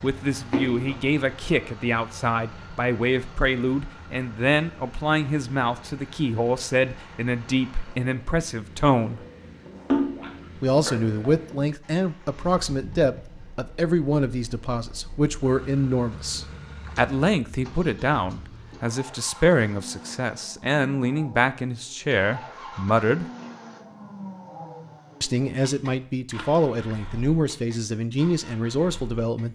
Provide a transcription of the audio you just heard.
With this view, he gave a kick at the outside by way of prelude, and then, applying his mouth to the keyhole, said in a deep and impressive tone, "We also knew the width, length, and approximate depth of every one of these deposits, which were enormous." At length he put it down, as if despairing of success, and, leaning back in his chair, muttered, "Interesting as it might be to follow at length the numerous phases of ingenious and resourceful development